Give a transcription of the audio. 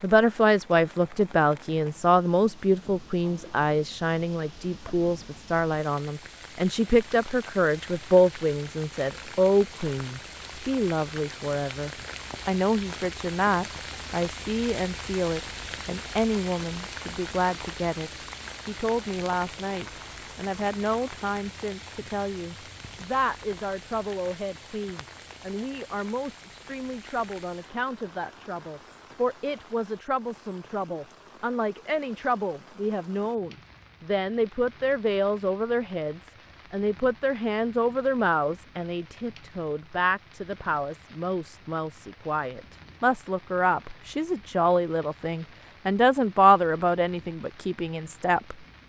The butterfly's wife looked at Balki and saw the most beautiful queen's eyes shining like deep pools with starlight on them, and she picked up her courage with both wings and said, "O queen, be lovely forever. I know he's rich in that. I see and feel it, and any woman should be glad to get it. He told me last night, and I've had no time since to tell you." "That is our trouble, O head queen, and we are most extremely troubled on account of that trouble. For it was a troublesome trouble, unlike any trouble we have known." Then they put their veils over their heads, and they put their hands over their mouths, and they tiptoed back to the palace most mousy quiet. Must look her up. She's a jolly little thing, and doesn't bother about anything but keeping in step.